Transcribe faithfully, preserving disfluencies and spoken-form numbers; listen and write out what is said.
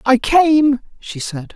"I came," she said.